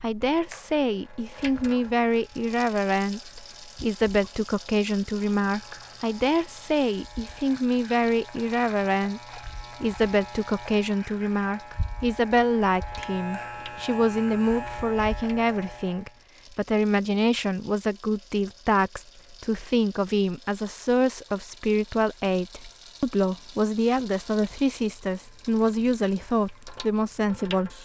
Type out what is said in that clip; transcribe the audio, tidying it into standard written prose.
I dare say you think me very irreverent, Isabel took occasion to remark. I dare say you think me very irreverent, Isabel took occasion to remark. Isabel liked him. She was in the mood for liking everything, but her imagination was a good deal taxed to think of him as a source of spiritual aid. Ludlow was the eldest of the 3 sisters, and was usually thought the most sensible.